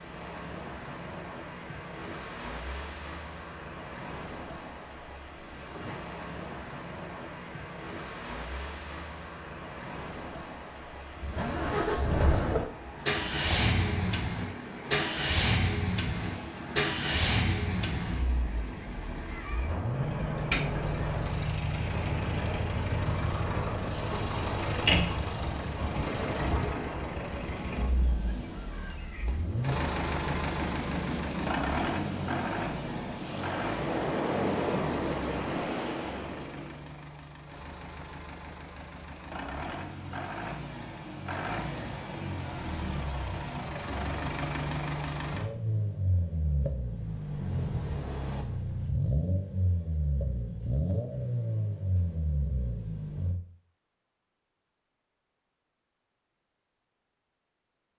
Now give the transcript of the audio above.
(no speech)